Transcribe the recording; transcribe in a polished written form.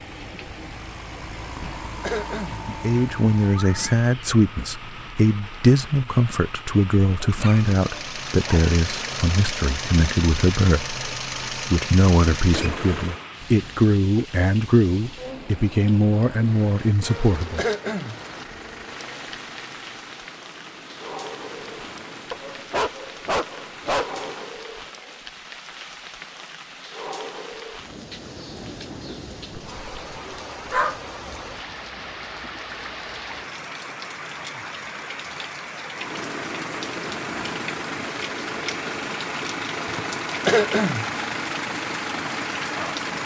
Age when there is a sad sweetness, a dismal comfort to a girl to find out that there is a mystery connected with her birth, which no other piece will give you. It grew and grew. It became more and more insupportable.